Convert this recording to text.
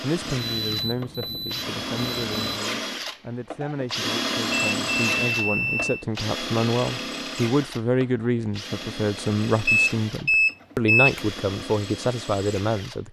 In this point of view, there is no necessity for the family living, and the determination to which suits everyone, excepting perhaps Manuel. He would, for very good reasons, have preferred some rapid steamboat. Probably night would come before he could satisfy the demands of the